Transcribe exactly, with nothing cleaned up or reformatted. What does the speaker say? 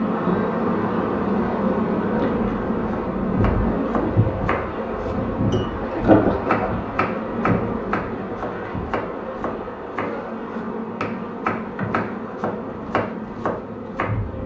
(no speech)